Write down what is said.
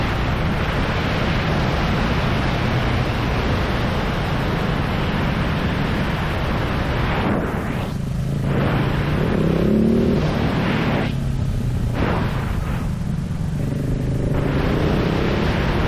(no speech)